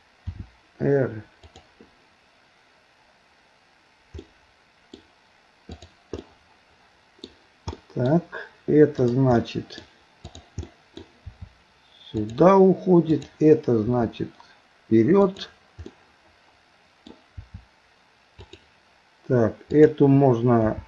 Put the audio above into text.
Eğer так, это значит сюда уходит, это значит вперед. Так, эту можно